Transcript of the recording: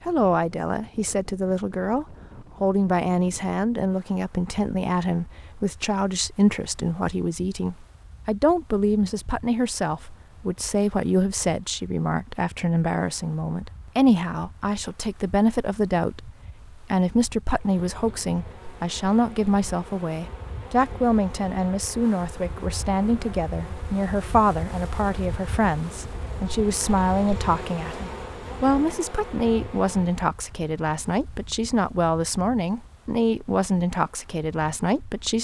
"Hello, Idella," he said to the little girl, holding by Annie's hand and looking up intently at him with childish interest in what he was eating. "I don't believe Mrs. Putney herself would say what you have said," she remarked after an embarrassing moment. "Anyhow, I shall take the benefit of the doubt, and if Mr. Putney was hoaxing, I shall not give myself away." Jack Wilmington and Miss Sue Northwick were standing together near her father and a party of her friends, and she was smiling and talking at him. "Well, Mrs. Putney wasn't intoxicated last night, but she's not well this morning."